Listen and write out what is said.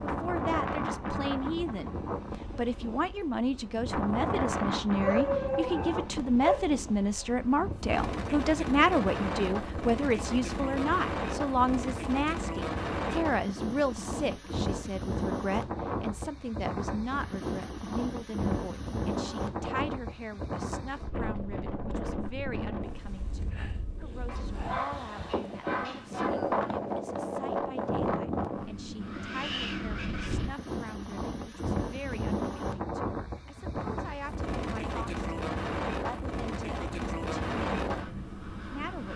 Before that, they're just plain heathen. But if you want your money to go to a Methodist missionary, you can give it to the Methodist minister at Markdale. It doesn't matter what you do, whether it's useful or not, so long as it's nasty. Tara is real sick, she said with regret, and something that was not regret mingled in her voice, and she had tied her hair with a snuff brown ribbon, which was very unbecoming to her. Her roses were all out, and that bed of sweet william is a sight by daylight, and she had tied her hair with a snuff brown ribbon, which was very unbecoming to her. I suppose I ought to get my thoughts rather than to